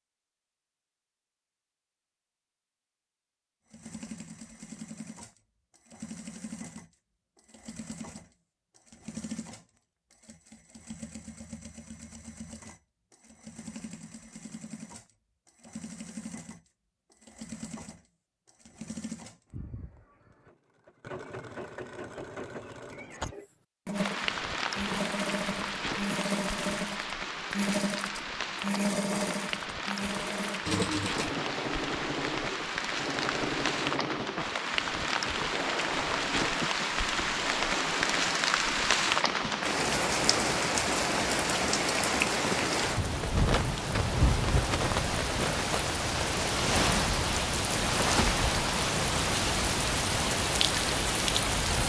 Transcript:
(no speech)